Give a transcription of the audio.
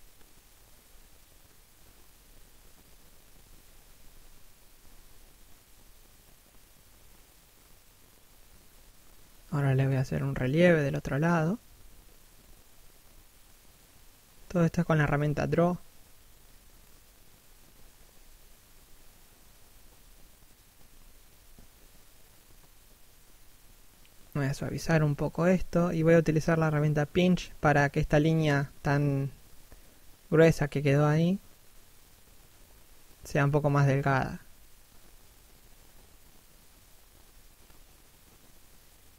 Ahora le voy a hacer un relieve del otro lado. Todo esto con la herramienta Draw. Voy a suavizar un poco esto y voy a utilizar la herramienta Pinch para que esta línea tan gruesa que quedó ahí sea un poco más delgada.